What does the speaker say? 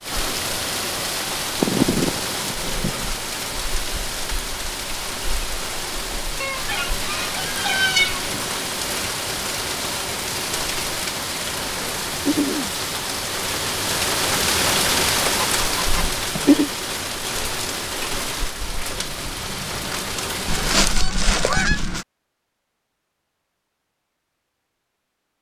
(no speech)